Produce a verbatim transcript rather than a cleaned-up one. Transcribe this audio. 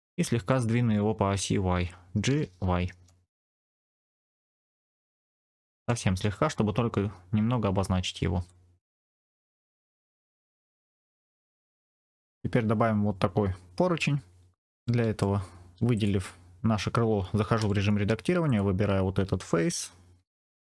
И слегка сдвину его по оси Y. джи вай. Совсем слегка, чтобы только немного обозначить его. Теперь добавим вот такой поручень. Для этого, выделив наше крыло, захожу в режим редактирования, выбираю вот этот face.